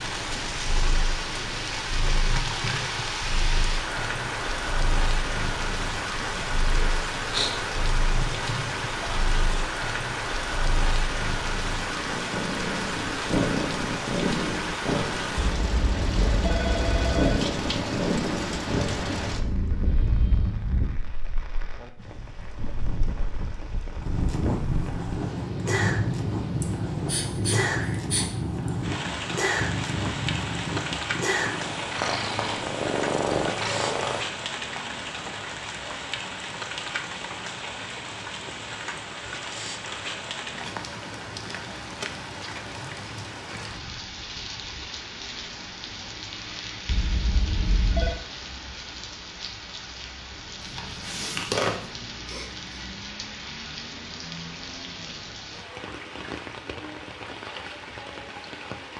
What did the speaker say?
(no speech)